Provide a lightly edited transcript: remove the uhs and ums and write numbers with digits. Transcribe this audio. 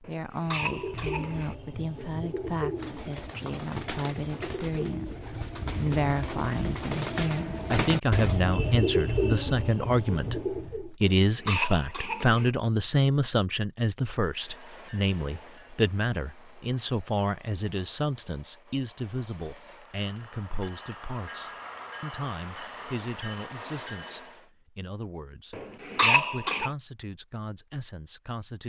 They are always coming up with the emphatic facts of history and our private experience, and verifying them here. I think I have now answered the second argument. It is, in fact, founded on the same assumption as the first, namely, that matter, insofar as it is substance, is divisible and composed of parts. Time is eternal existence. In other words, that which constitutes God's essence constitutes